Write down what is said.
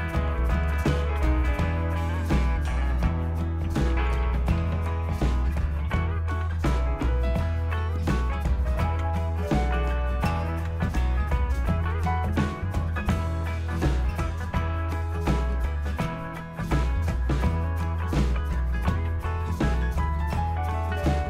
(no speech)